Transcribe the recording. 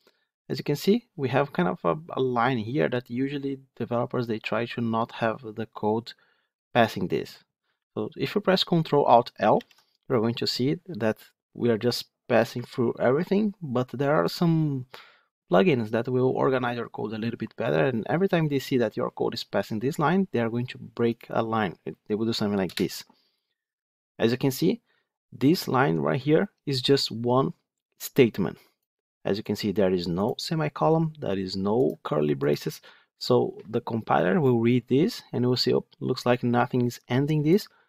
As you can see, we have kind of a line here that usually developers, they try to not have the code passing this. So if you press Ctrl-Alt-L, you're going to see that we are just passing through everything, but there are some plugins that will organize your code a little bit better, and every time they see that your code is passing this line, they are going to break a line. They will do something like this. As you can see, this line right here is just one statement. As you can see, there is no semicolon, there is no curly braces, so the compiler will read this and will say, oh, looks like nothing is ending this,